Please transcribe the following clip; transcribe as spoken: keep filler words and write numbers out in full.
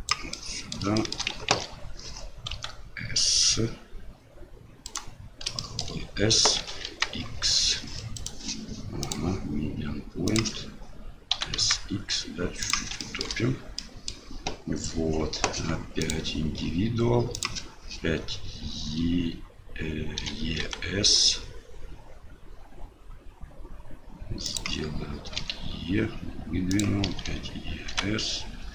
da S, acolo S, X. Aha, median point S X, да, чуть-чуть утопим. Вот, опять индивидуал, опять E, E S. Сделаю так, E, выдвинул, опять E S.